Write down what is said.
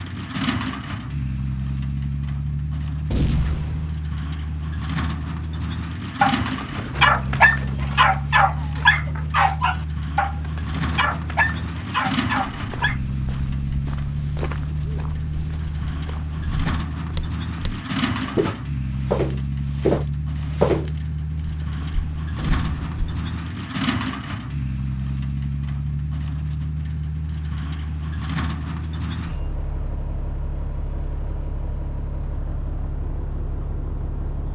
(no speech)